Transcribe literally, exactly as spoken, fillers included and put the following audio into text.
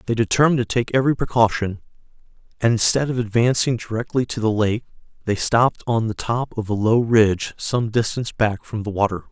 They determined to take every precaution, and instead of advancing directly to the lake, they stopped on the top of a low ridge some distance back from the water.